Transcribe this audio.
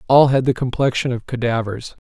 All had the complexion of cadavers.